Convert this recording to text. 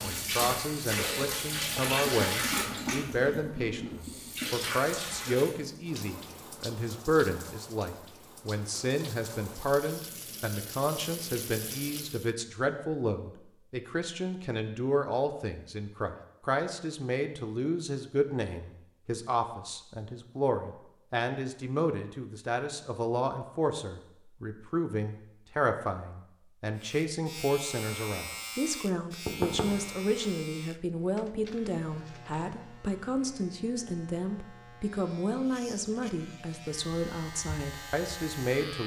When crosses and afflictions come our way, we bear them patiently. For Christ's yoke is easy, and his burden is light. When sin has been pardoned, and the conscience has been eased of its dreadful load, a Christian can endure all things in Christ. Christ is made to lose his good name, his office, and his glory, and is demoted to the status of a law enforcer, reproving, terrifying, and chasing poor sinners around. This ground, which must originally have been well beaten down, had, by constant use and damp, become well nigh as muddy as the soil outside. Christ is made to